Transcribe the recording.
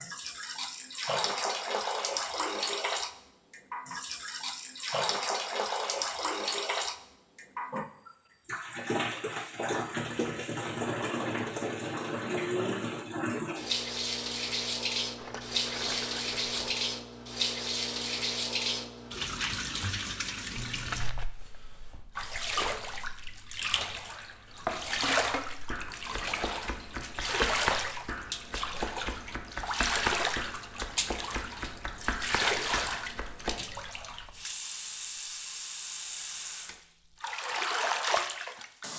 (no speech)